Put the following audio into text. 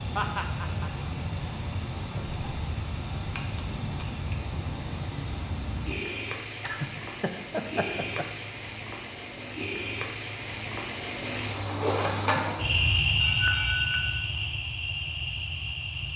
(no speech)